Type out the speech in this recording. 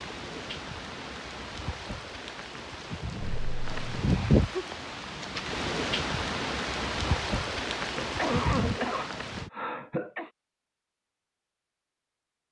(no speech)